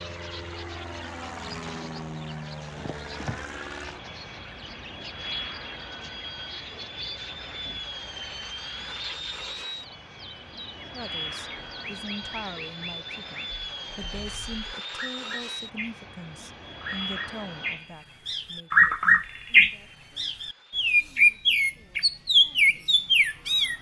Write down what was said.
Brothers is entirely in my keeping, but there seemed a terrible significance in the tone of that matrix.